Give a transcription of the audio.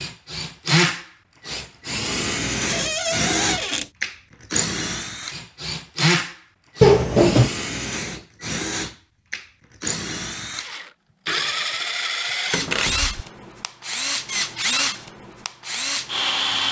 (no speech)